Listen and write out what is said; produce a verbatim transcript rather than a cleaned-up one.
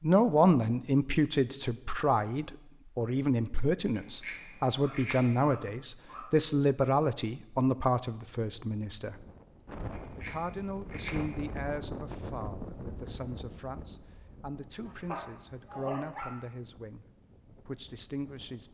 No one then imputed to pride or even impertinence, as would be done nowadays, this liberality on the part of the First Minister. The Cardinal assumed the airs of a father with the sons of France, and the two princes had grown up under his wing, which distinguishes